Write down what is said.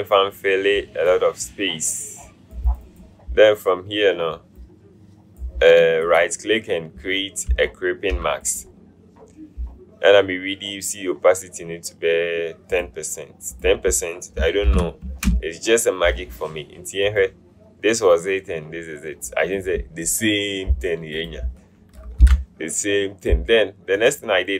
Fanfare a lot of space. Then from here now, right click and create a creeping mask. And I'm ready, you see opacity need to be 10%. 10%, I don't know. It's just a magic for me. This was it and this is it. I didn't say the same thing. The same thing. Then the next thing I did